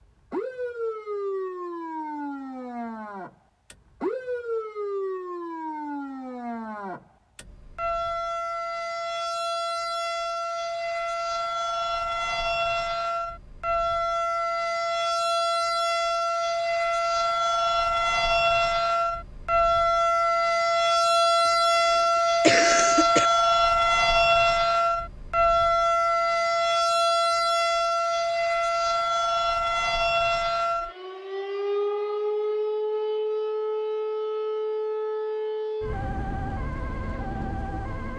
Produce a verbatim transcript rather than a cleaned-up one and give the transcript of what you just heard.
(no speech)